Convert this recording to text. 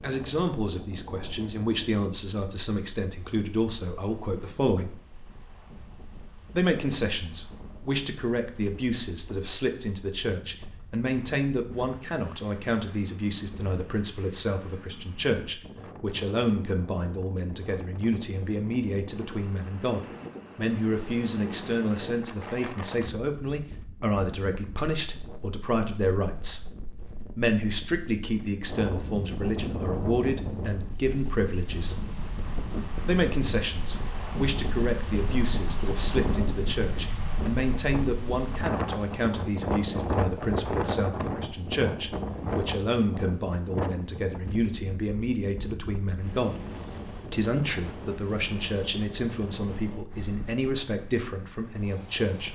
As examples of these questions, in which the answers are to some extent included also, I will quote the following. They make concessions, wish to correct the abuses that have slipped into the Church, and maintain that one cannot, on account of these abuses, deny the principle itself of a Christian Church, which alone can bind all men together in unity and be a mediator between men and God. Men who refuse an external assent to the faith and say so openly are either directly punished or deprived of their rights. Men who strictly keep the external forms of religion are rewarded and given privileges. They make concessions, wish to correct the abuses that have slipped into the Church, and maintain that one cannot, on account of these abuses, deny the principle itself of a Christian Church, which alone can bind all men together in unity and be a mediator between men and God. It is untrue that the Russian Church and its influence on the people is in any respect different from any other church.